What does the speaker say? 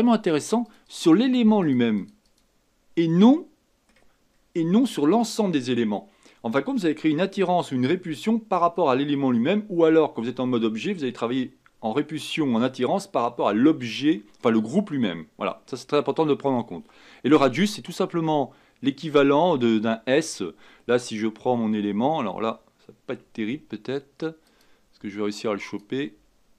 vraiment intéressant sur l'élément lui-même et non sur l'ensemble des éléments. En fin de compte, vous allez créer une attirance ou une répulsion par rapport à l'élément lui-même, ou alors, quand vous êtes en mode objet, vous allez travailler en répulsion, en attirance par rapport à l'objet, enfin le groupe lui-même. Voilà, ça c'est très important de le prendre en compte. Et le radius, c'est tout simplement l'équivalent d'un S. Là, si je prends mon élément, alors là, ça va pas être terrible peut-être, est-ce que je vais réussir à le choper?